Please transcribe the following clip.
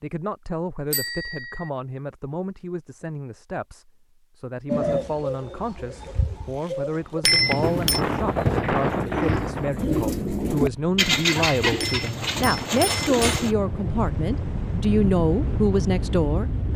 They could not tell whether the fit had come on him at the moment he was descending the steps, so that he must have fallen unconscious, or whether it was the fall and the shock that caused the fit of Smerdyakov, who was known to be liable to them. Now, next door to your compartment, do you know who was next door?